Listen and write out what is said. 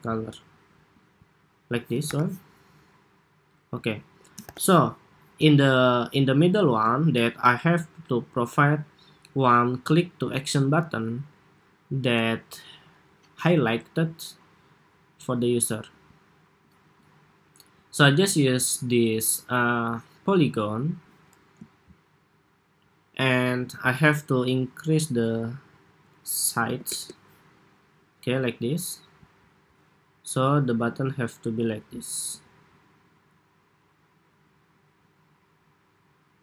color like this one. Okay, so in the middle one that I have to provide one click to action button that highlighted for the user. So I just use this polygon, and I have to increase the size, okay, like this. So the button have to be like this.